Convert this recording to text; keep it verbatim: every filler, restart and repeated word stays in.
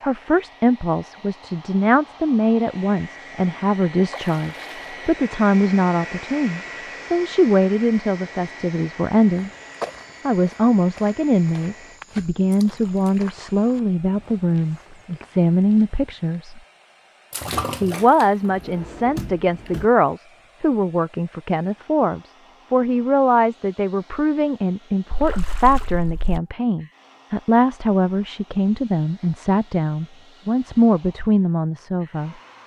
Her first impulse was to denounce the maid at once and have her discharged, but the time was not opportune, so she waited until the festivities were ended. I was almost like an inmate. He began to wander slowly about the room, examining the pictures. He was much incensed against the girls who were working for Kenneth Forbes, for he realized that they were proving an important factor in the campaign. At last, however, she came to them and sat down once more between them on the sofa.